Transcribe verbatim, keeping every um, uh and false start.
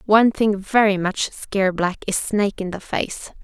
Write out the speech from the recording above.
One thing very much scare Black is Snake in the face.